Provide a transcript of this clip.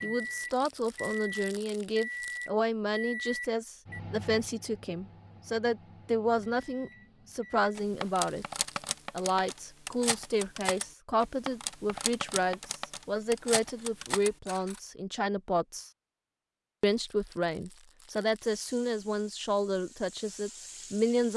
He would start off on the journey and give away money just as the fancy took him, so that there was nothing surprising about it. A light, cool staircase, carpeted with rich rugs, was decorated with rare plants in china pots, drenched with rain, so that as soon as one's shoulder touches it, millions